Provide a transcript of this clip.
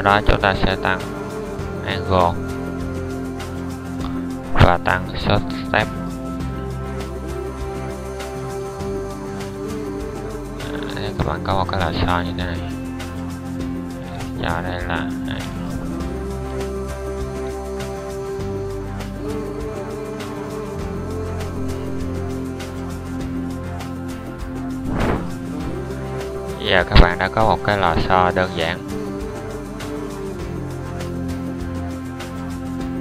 đó chúng ta sẽ tăng angle và tăng short step. Các bạn có một cái lò xo như thế này, cho đây là giờ các bạn đã có một cái lò xo đơn giản.